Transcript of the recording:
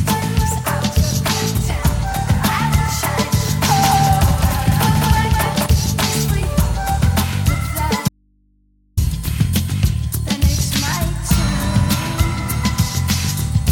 (no speech)